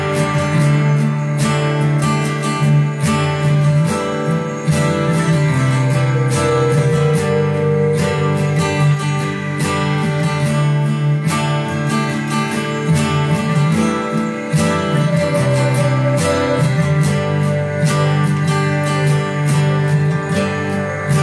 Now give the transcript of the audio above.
(no speech)